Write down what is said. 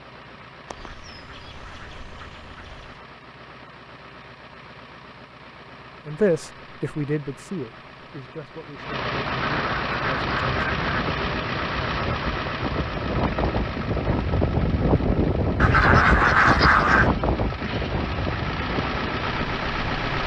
And this, if we did but see it, is just what we